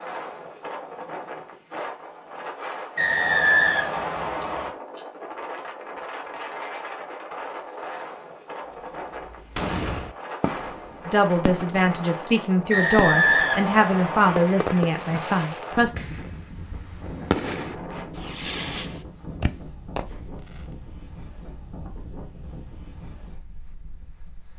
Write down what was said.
Double disadvantage of speaking through a door and having a father listening at my side.